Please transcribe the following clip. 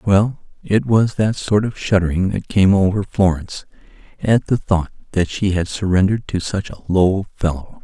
Well, it was that sort of shuddering that came over Florence at the thought that she had surrendered to such a low fellow.